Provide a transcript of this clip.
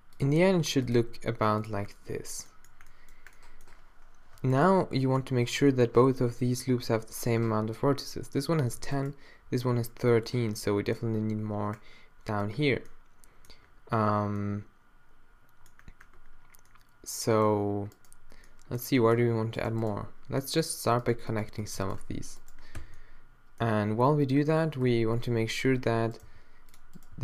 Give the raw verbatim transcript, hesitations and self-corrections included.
In the end, it should look about like this. Now you want to make sure that both of these loops have the same amount of vertices. This one has ten, this one has thirteen, so we definitely need more down here. Um, so let's see, where do we want to add more? Let's just start by connecting some of these. And while we do that, we want to make sure that